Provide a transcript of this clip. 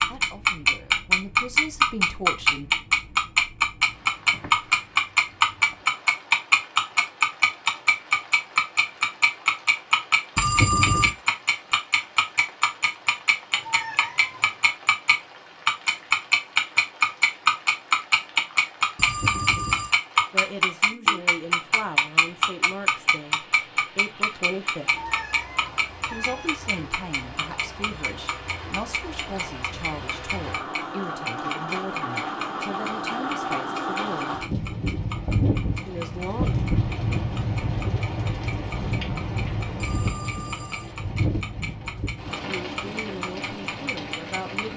At Offenburg, when the prisoners have been tortured and where it is usually in flower on St. Mark's Day, April 25th. He was obviously in pain and perhaps feverish, and Ostrich Horsey's childish talk irritated and bored him, so that he turned his face to the wall. In his long about